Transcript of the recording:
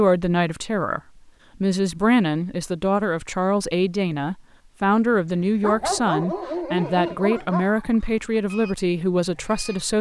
The Night of Terror. Mrs. Brannan is the daughter of Charles A. Dana, founder of the New York Sun, and that great American patriot of liberty who was a trusted associate